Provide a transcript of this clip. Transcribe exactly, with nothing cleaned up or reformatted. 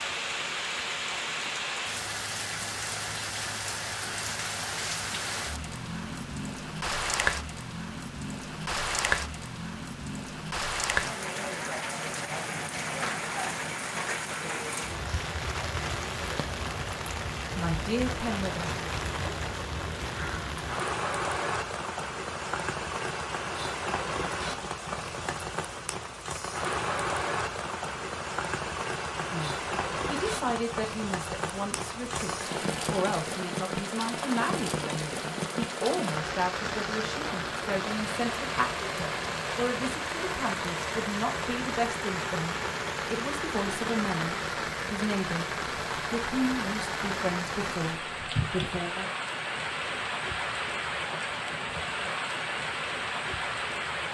My dear Canada, he decided that he must at once retreat, or else he would not use mine to marry Canada. He almost doubted whether a ship trading in Central Africa or a visit to the countries would not be the best thing for him. It was the voice of a man, his neighbour, with whom he used to be friends before, before that.